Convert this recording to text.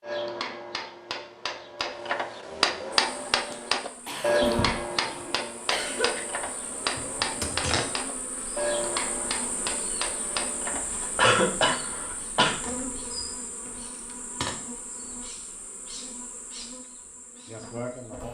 Yeah, working.